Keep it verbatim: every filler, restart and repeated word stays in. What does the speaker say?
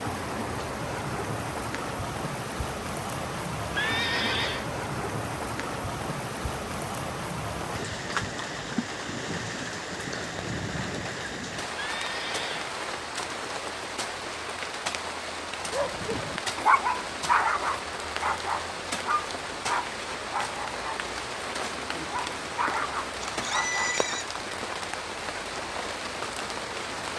(no speech)